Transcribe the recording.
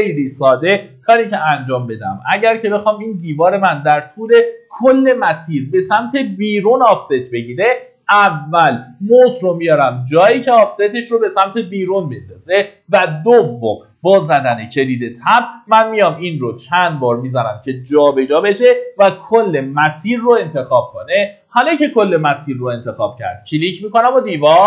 خیلی ساده کاری که انجام بدم، اگر که بخوام این دیوار من در طول کل مسیر به سمت بیرون آفست بگیره، اول موس رو میارم جایی که آفستش رو به سمت بیرون بندازه و دوم با زدن کلید تب من میام این رو چند بار میزنم که جا به جا بشه و کل مسیر رو انتخاب کنه. حالا که کل مسیر رو انتخاب کرد، کلیک میکنم و دیوار